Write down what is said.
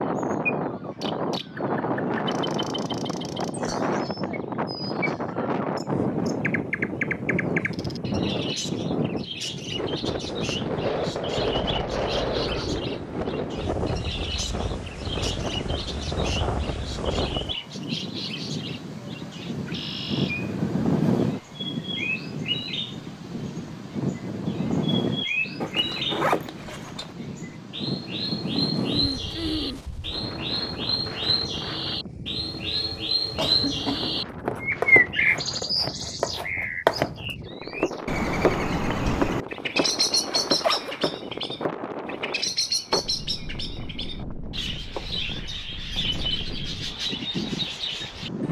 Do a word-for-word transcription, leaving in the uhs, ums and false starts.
(no speech)